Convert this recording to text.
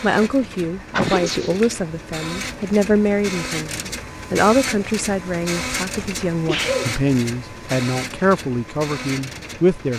My Uncle Hugh, albeit the oldest of the family, had never married until now, and all the countryside rang with talk of his young wife. Companions had not carefully covered him with their